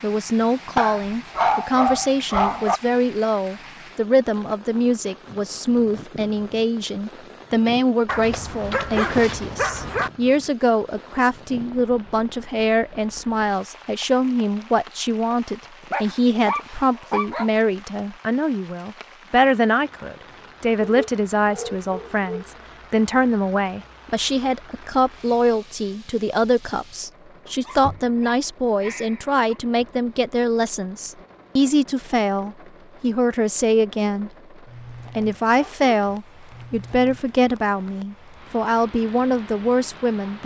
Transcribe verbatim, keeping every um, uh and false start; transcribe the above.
There was no calling, the conversation was very low, the rhythm of the music was smooth and engaging. The men were graceful and courteous. Years ago a crafty little bunch of hair and smiles had shown him what she wanted, and he had promptly married her. I know you will. Better than I could. David lifted his eyes to his old friends, then turned them away. But she had a cub loyalty to the other cubs. She thought them nice boys and tried to make them get their lessons. Easy to fail, he heard her say again. And if I fail, you'd better forget about me, for I'll be one of the worst women